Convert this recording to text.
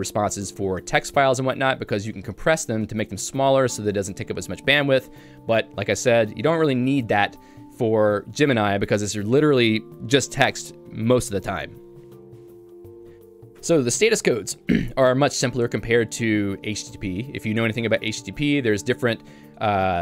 responses for text files and whatnot, because you can compress them to make them smaller so that it doesn't take up as much bandwidth. But like I said, you don't really need that for Gemini because it's literally just text most of the time. So the status codes are much simpler compared to HTTP. If you know anything about HTTP, there's different